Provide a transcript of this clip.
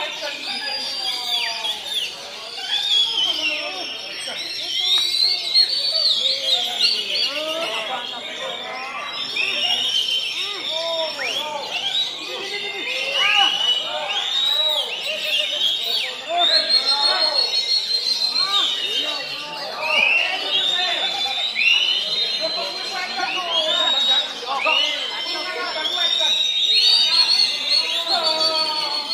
(no speech)